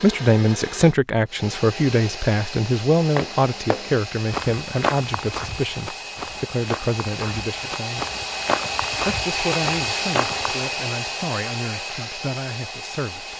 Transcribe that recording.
Mr. Damon's eccentric actions for a few days past and his well-known oddity of character make him an object of suspicion, declared the president in judicial tones. That's just what I mean to say, Mr. Swift, and I'm sorry on your account that I have to serve it.